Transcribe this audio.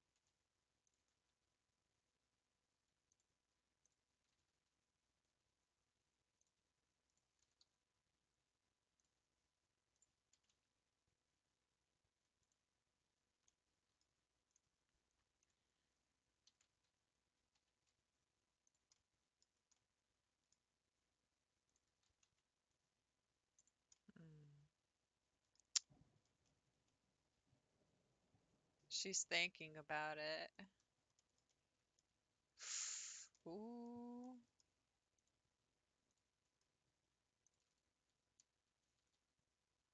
She's thinking about it. Ooh.